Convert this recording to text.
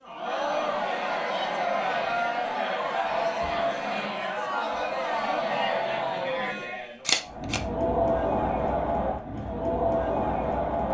(no speech)